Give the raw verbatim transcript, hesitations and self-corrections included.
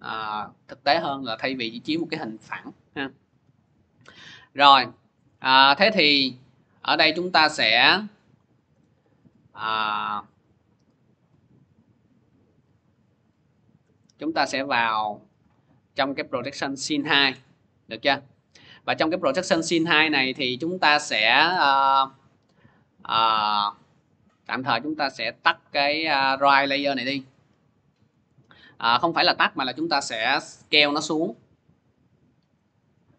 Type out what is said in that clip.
à, thực tế hơn là thay vì chiếu một cái hình phẳng ha. Rồi à, thế thì ở đây chúng ta sẽ à, chúng ta sẽ vào trong cái projection scene hai, được chưa? Và trong cái projection scene hai này thì chúng ta sẽ uh, uh, tạm thời chúng ta sẽ tắt cái uh, right layer này đi. Uh, không phải là tắt mà là chúng ta sẽ scale nó xuống.